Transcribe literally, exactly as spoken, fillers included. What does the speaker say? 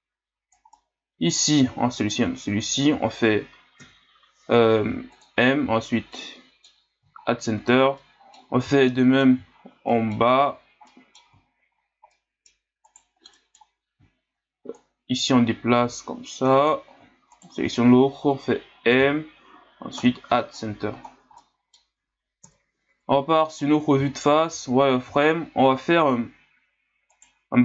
Ici, en celui-ci, celui-ci, on fait euh, M, ensuite add center. On fait de même en bas. Ici, on déplace comme ça. On sélectionne l'autre, on fait M, ensuite add center. On repart sur notre vue de face, wireframe. On va faire euh,